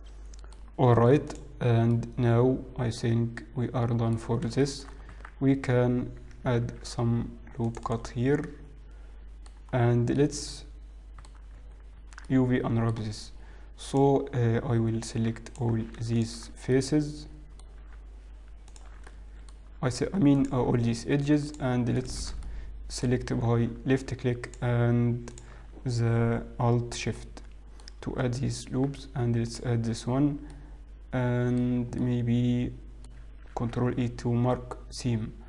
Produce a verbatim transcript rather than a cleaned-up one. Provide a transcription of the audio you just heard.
Alright, and now I think we are done for this. We can add some loop cut here, and let's U V unwrap this. So uh, I will select all these faces. I say I mean uh, all these edges, and let's select by left click and the Alt Shift to add these loops, and let's add this one, and maybe Control E to mark seam.